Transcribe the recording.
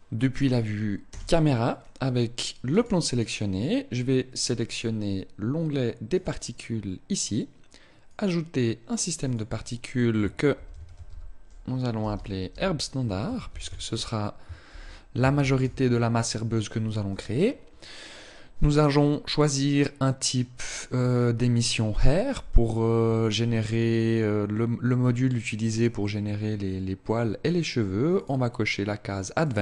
Depuis la vue caméra, avec le plan sélectionné, je vais sélectionner l'onglet des particules ici, ajouter un système de particules que nous allons appeler herbe standard, puisque ce sera la majorité de la masse herbeuse que nous allons créer. Nous allons choisir un type d'émission hair pour générer le module utilisé pour générer les poils et les cheveux. On va cocher la case Advanced.